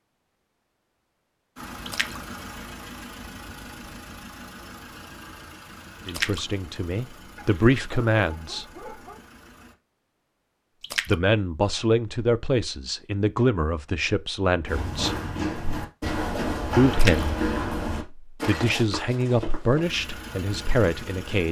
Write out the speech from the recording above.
Interesting to me. The brief commands. The men bustling to their places in the glimmer of the ship's lanterns. Udkin. The dishes hanging up burnished, and his parrot in a cage.